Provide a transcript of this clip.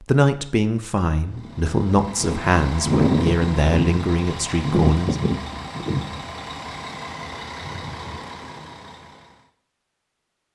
The night being fine, little knots of hands were here and there lingering at street corners.